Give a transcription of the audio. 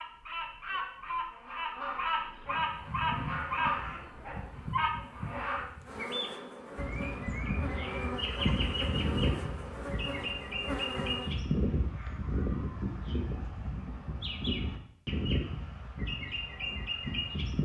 (no speech)